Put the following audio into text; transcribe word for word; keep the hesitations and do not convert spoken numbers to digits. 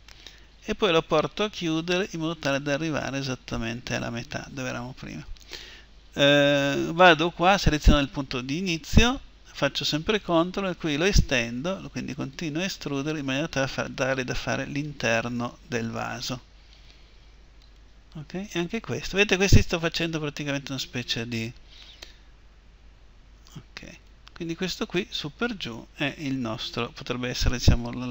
e poi lo porto a chiudere in modo tale da arrivare esattamente alla metà dove eravamo prima. Eh, vado qua, seleziono il punto di inizio, faccio sempre CTRL e qui lo estendo, quindi continuo a estrudere in maniera tale da fare l'interno del vaso. Ok, e anche questo, vedete, questi sto facendo praticamente una specie di... ok, quindi questo qui su per giù è il nostro, potrebbe essere, diciamo,